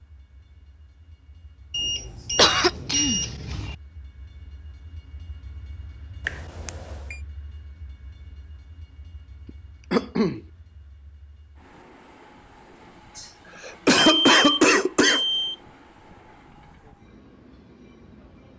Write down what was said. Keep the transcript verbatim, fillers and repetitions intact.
(no speech)